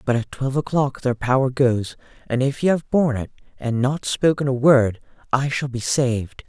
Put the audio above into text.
But at 12 o'clock their power goes, and if you have borne it, and not spoken a word, I shall be saved.